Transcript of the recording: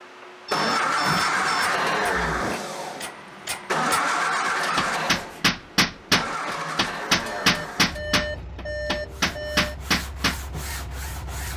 (no speech)